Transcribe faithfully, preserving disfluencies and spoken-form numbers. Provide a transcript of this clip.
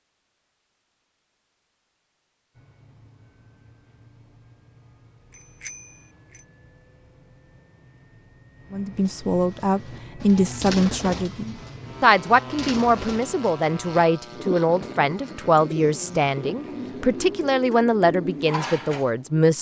Been swallowed up in this sudden tragedy. Besides, what can be more permissible than to write to an old friend of twelve years' standing, particularly when the letter begins with the words Monsieur